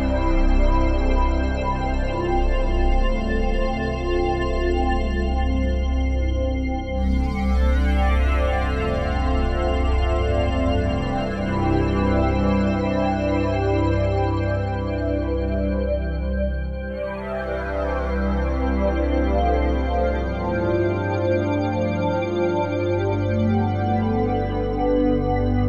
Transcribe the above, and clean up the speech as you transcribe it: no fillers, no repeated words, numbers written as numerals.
(no speech)